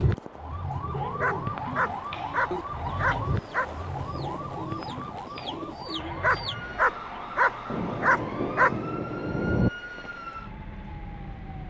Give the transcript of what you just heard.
(no speech)